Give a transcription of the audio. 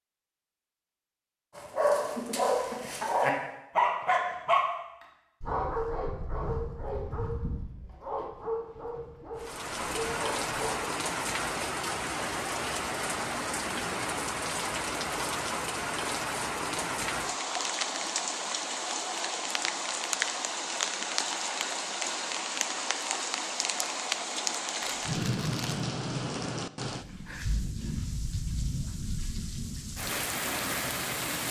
(no speech)